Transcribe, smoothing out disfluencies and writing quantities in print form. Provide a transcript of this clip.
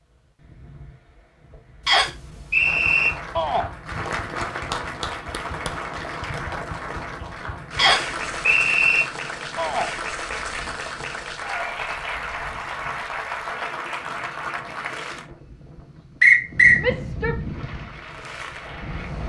(no speech)